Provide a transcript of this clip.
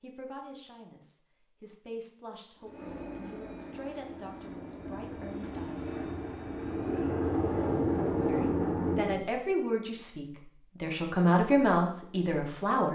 He forgot his shyness. His face flushed hopefully, and he looked straight at the doctor with his bright, earnest eyes. "That at every word you speak there shall come out of your mouth either a flower